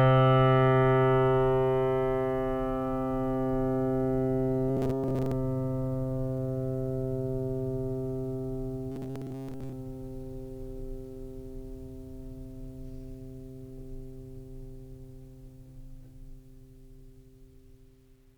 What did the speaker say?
(no speech)